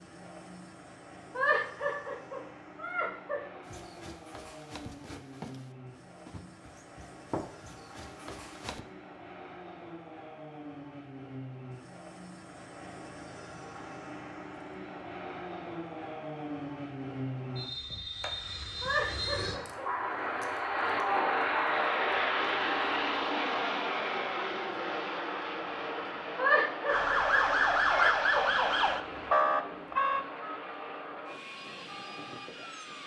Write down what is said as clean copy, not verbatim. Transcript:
(no speech)